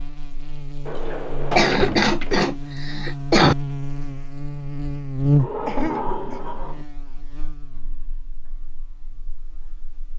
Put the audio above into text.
(no speech)